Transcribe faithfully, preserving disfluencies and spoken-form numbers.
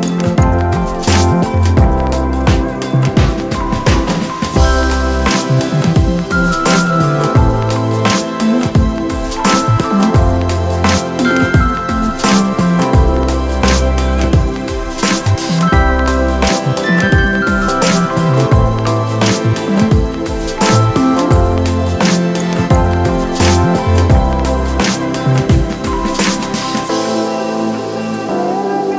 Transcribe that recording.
(no speech)